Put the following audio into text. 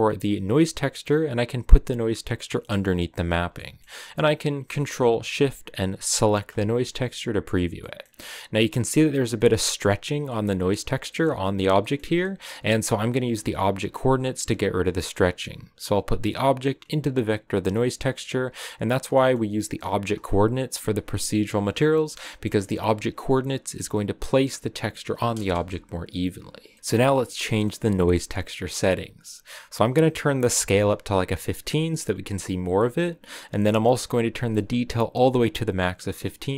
for the noise texture, and I can put the noise texture underneath the mapping. And I can Control Shift and select the noise texture to preview it. Now you can see that there's a bit of stretching on the noise texture on the object here, and so I'm going to use the object coordinates to get rid of the stretching. So I'll put the object into the vector of the noise texture, and that's why we use the object coordinates for the procedural materials, because the object coordinates is going to place the texture on the object more evenly. So now let's change the noise texture settings. So I'm going to turn the scale up to like a 15 so that we can see more of it, and then I'm also going to turn the detail all the way to the max of 15